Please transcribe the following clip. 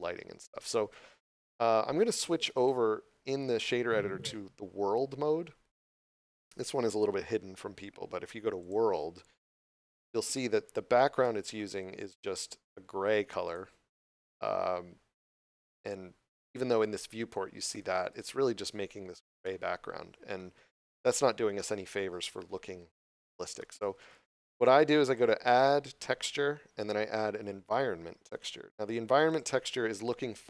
lighting and stuff. So I'm going to switch over in the shader editor to the world mode. This one is a little bit hidden from people, but if you go to world, you'll see that the background it's using is just a gray color. And even though in this viewport you see that, it's really just making this gray background. And that's not doing us any favors for looking realistic. So what I do is I go to add texture, and then I add an environment texture. Now the environment texture is looking